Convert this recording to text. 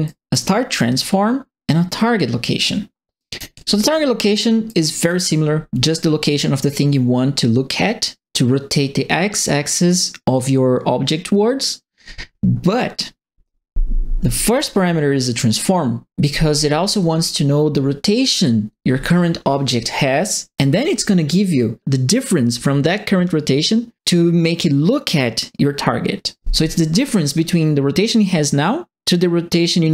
a start transform, and a target location. So the target location is very similar, just the location of the thing you want to look at, to rotate the x-axis of your object towards. But the first parameter is a transform because it also wants to know the rotation your current object has, and then it's going to give you the difference from that current rotation to make it look at your target. So it's the difference between the rotation it has now to the rotation you